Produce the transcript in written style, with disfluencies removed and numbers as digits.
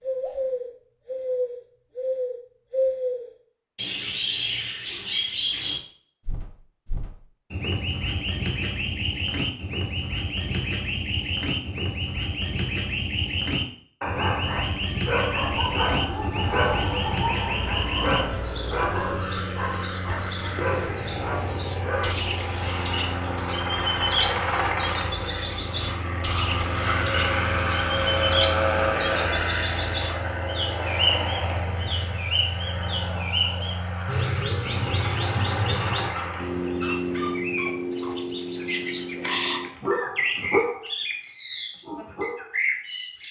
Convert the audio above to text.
(no speech)